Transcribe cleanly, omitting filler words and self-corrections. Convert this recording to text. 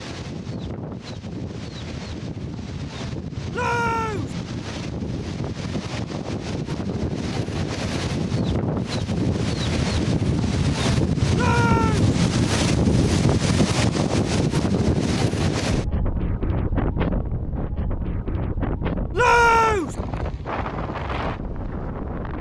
(no speech)